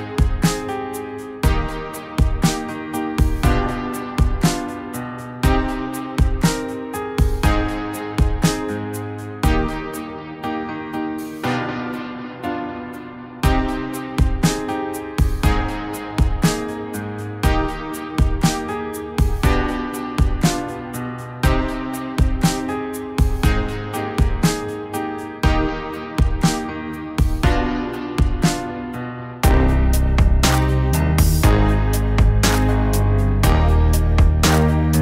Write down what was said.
(no speech)